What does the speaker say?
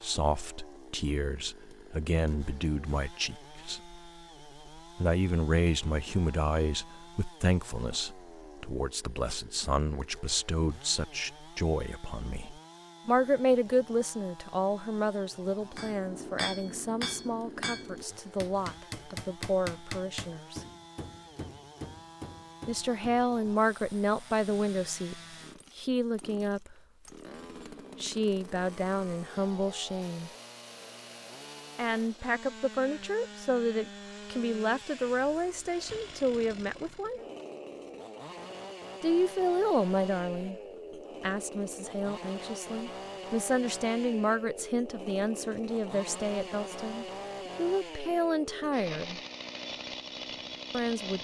Soft tears again bedewed my cheeks, and I even raised my humid eyes with thankfulness towards the blessed sun which bestowed such joy upon me. Margaret made a good listener to all her mother's little plans for adding some small comforts to the lot of the poorer parishioners. Mr. Hale and Margaret knelt by the window seat, he looking up, she bowed down in humble shame. And pack up the furniture so that it can be left at the railway station till we have met with one? Do you feel ill, my darling? Asked Mrs. Hale anxiously, misunderstanding Margaret's hint of the uncertainty of their stay at Helstone. You look pale and tired. Friends would